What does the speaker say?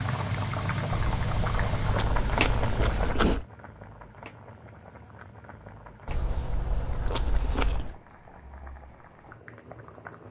(no speech)